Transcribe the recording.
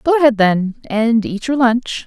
Go ahead then, and eat your lunch.